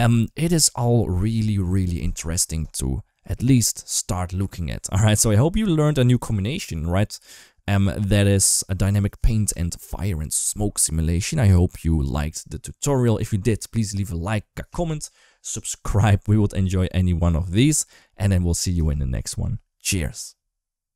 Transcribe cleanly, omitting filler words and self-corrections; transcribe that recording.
it is all really interesting to at least start looking at. Alright, so I hope you learned a new combination, right? That is a dynamic paint and fire and smoke simulation. I hope you liked the tutorial. If you did, please leave a like, a comment, subscribe. We would enjoy any one of these, and then we'll see you in the next one. Cheers.